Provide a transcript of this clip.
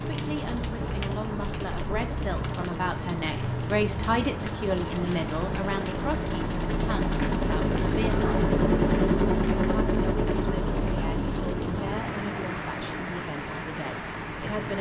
Quickly untwisting a long muffler of red silk from about her neck, Grace tied it securely in the middle, around the crosspiece of the tongue and snout of the vehicle. "Half a dozen of smoke, Henriette," she declared in matter of fact fashion, in the events of the day. "It has been